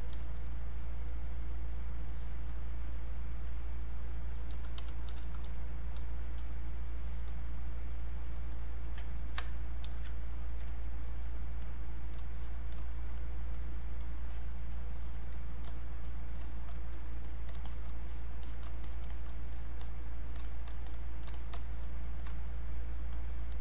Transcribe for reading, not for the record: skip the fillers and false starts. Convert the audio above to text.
(no speech)